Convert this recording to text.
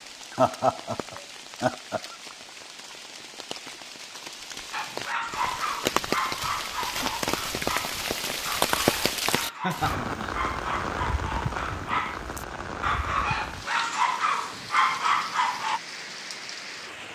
(no speech)